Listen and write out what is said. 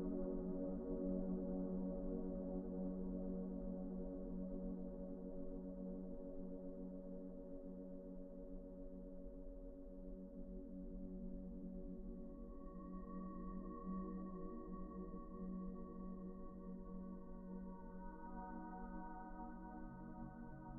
(no speech)